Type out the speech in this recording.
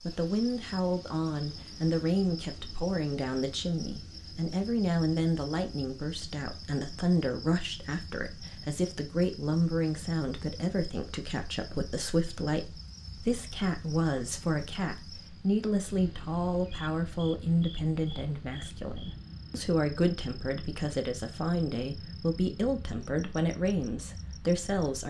But the wind howled on, and the rain kept pouring down the chimney, and every now and then the lightning burst out, and the thunder rushed after it, as if the great lumbering sound could ever think to catch up with the swift light. This cat was, for a cat, needlessly tall, powerful, independent, and masculine. Those who are good-tempered because it is a fine day will be ill-tempered when it rains. Their selves are